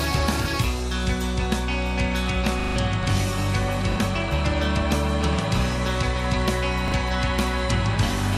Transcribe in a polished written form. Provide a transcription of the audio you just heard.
(no speech)